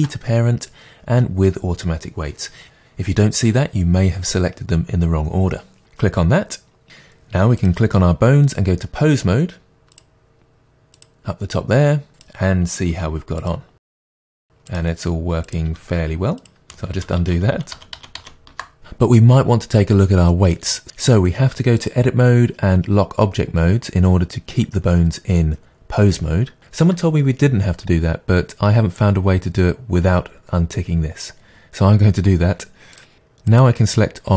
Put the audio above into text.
to parent and with automatic weights. If you don't see that, you may have selected them in the wrong order. Click on that. Now we can click on our bones and go to pose mode, up the top there, and see how we've got on. And it's all working fairly well. So I'll just undo that. But we might want to take a look at our weights. So we have to go to edit mode and lock object modes in order to keep the bones in pose mode. Someone told me we didn't have to do that, but I haven't found a way to do it without unticking this. So I'm going to do that. Now I can select on